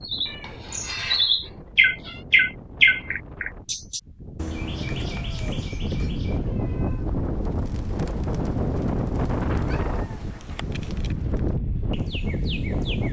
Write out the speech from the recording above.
(no speech)